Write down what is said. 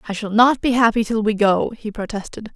"I shall not be happy till we go," he protested.